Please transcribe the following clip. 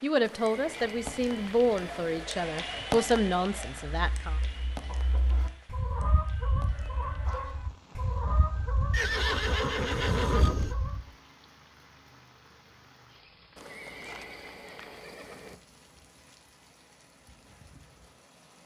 You would have told us that we seemed born for each other, or some nonsense of that kind.